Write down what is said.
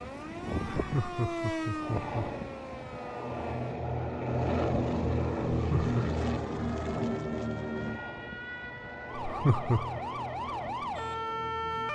(no speech)